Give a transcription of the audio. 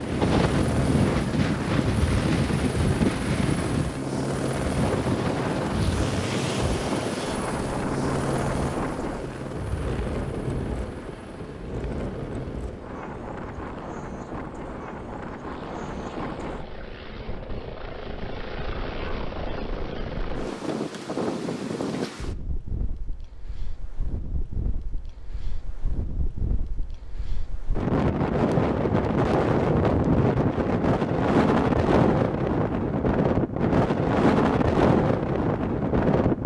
(no speech)